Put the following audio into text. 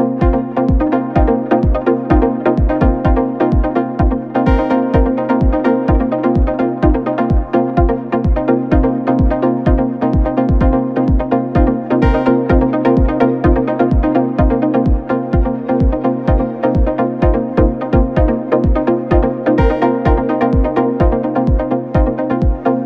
(no speech)